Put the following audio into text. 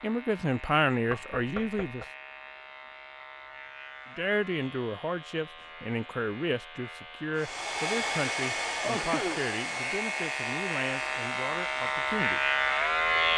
Immigrants and pioneers are usually the dare to endure hardships and incur risks to secure for their country and posterity the benefits of new lands and broader opportunities.